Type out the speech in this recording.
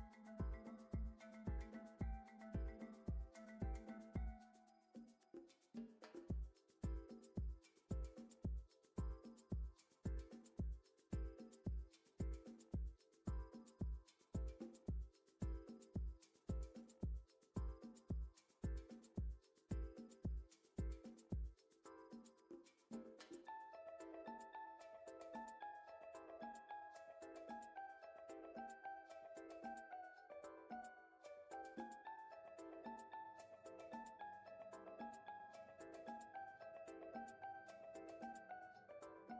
(no speech)